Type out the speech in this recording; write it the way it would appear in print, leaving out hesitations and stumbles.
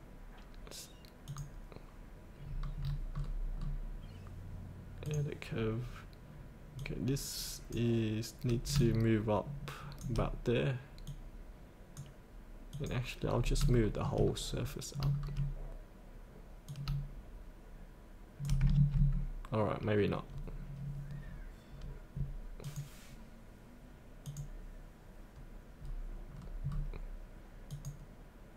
Add a curve. Okay, this is need to move up about there. And actually I'll just move the whole surface up. Alright, maybe not.